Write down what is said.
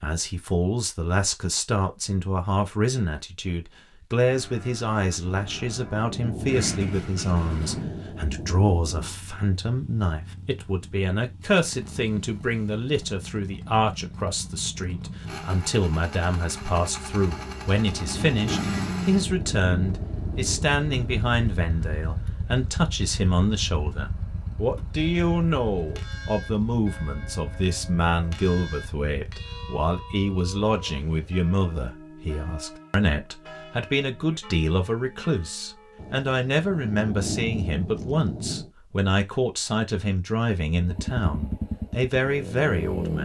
As he falls, the Lascar starts into a half-risen attitude, glares with his eyes, lashes about him fiercely with his arms, and draws a phantom knife. It would be an accursed thing to bring the litter through the arch across the street until Madame has passed through. When it is finished, he has returned, is standing behind Vendale, and touches him on the shoulder. What do you know of the movements of this man Gilverthwaite while he was lodging with your mother? He asked. Baronet had been a good deal of a recluse, and I never remember seeing him but once, when I caught sight of him driving in the town. A very, very old man.